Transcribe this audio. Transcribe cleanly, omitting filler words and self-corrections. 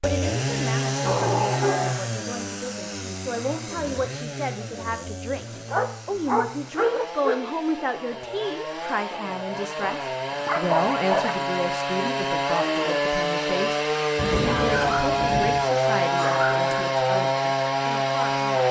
But it isn't mandatory to tell them what you're going to give them to, so I won't tell you what she said we could have to drink." "Oh, you mustn't dream of going home without your tea," cried Anne in distress. "Well," answered the girl student with a thoughtful look upon her face, "you see there is a hope of great society after this next outing trip, and I thought